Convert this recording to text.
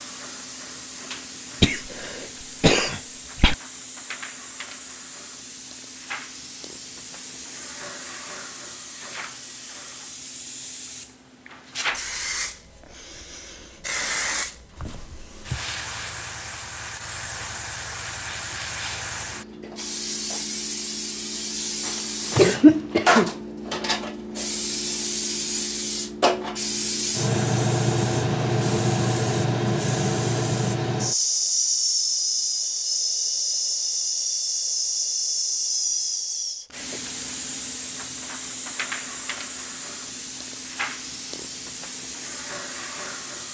(no speech)